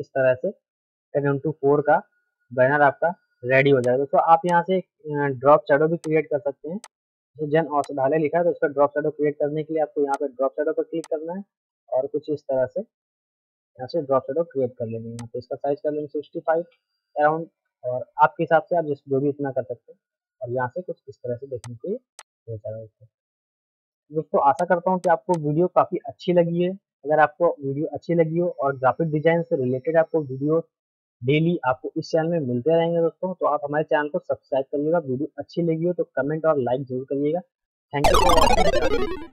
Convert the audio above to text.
इस तरह से 10:4 का बैनर आपका रेडी हो जाएगा। तो आप यहाँ से ड्रॉप शैडो भी क्रिएट कर सकते हैं। तो जन औषधालय लिखा है तो इस पर ड्रॉप शैडो क्रिएट करने के लिए आपको यहाँ पे ड्रॉप शैडो पर क्लिक करना है और कुछ इस तरह से यहाँ से ड्रॉप शैडो क्रिएट कर लेंगे। यहाँ पे इसका साइज कर लेंगे 65 अराउंड, और आपके हिसाब से आप जो भी इतना कर सकते हैं। और यहाँ से कुछ इस तरह से देखने के लिए हो जाएगा। दोस्तों आशा करता हूँ कि आपको वीडियो काफ़ी अच्छी लगी है। अगर आपको वीडियो अच्छी लगी हो और ग्राफिक डिजाइन से रिलेटेड आपको वीडियो डेली आपको इस चैनल में मिलते रहेंगे दोस्तों, तो आप हमारे चैनल को सब्सक्राइब करिएगा। वीडियो अच्छी लगी हो तो कमेंट और लाइक जरूर करिएगा। Thank you for watching.